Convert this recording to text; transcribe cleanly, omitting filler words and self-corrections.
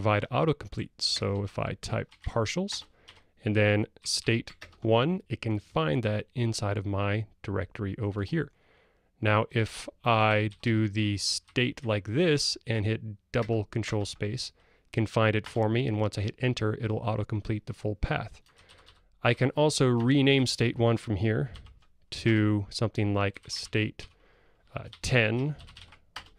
provide autocomplete. So if I type partials and then state 1, it can find that inside of my directory over here. Now, if I do the state like this and hit double control space, it can find it for me. And once I hit enter, it'll autocomplete the full path. I can also rename state 1 from here to something like state 10